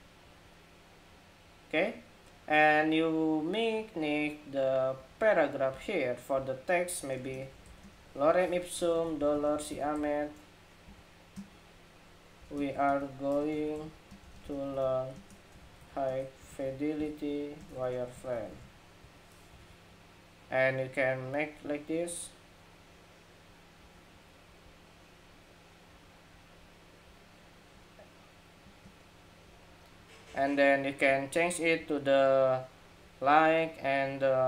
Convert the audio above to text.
Okay, and you make the paragraph here for the text, maybe lorem ipsum $si Ahmed, we are going to learn high fidelity wireframe, and you can make like this. And then you can change it to the like and